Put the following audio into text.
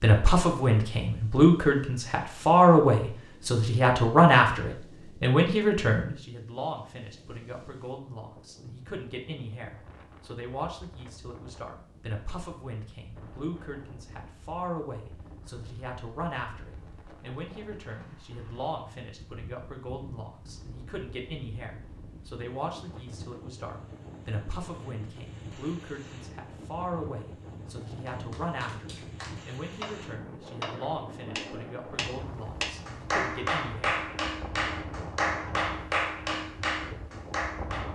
Then a puff of wind came and blew Curdken's hat far away, so that he had to run after it. And when he returned, she had long finished putting up her golden locks, and he couldn't get any hair. So they watched the geese till it was dark. Then a puff of wind came and blew Curdken's hat far away, so that he had to run after it. And when he returned, she had long finished putting up her golden locks, and he couldn't get any hair. So they watched the geese till it was dark. Then a puff of wind came and blew Curdken's hat far away, so that he had to run after it. And when he returned, she had long finished putting up her golden locks, and he couldn't get any hair.